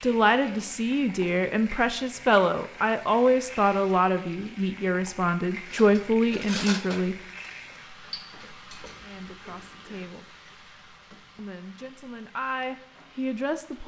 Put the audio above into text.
"Delighted to see you, dear, and precious fellow. I always thought a lot of you," Mitya responded, joyfully and eagerly, and across the table. "Gentlemen, He addressed the